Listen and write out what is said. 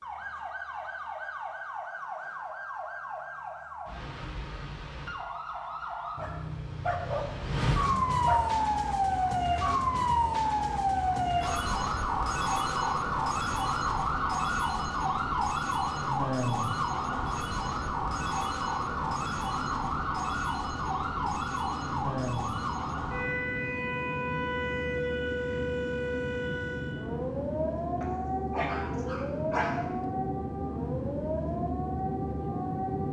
(no speech)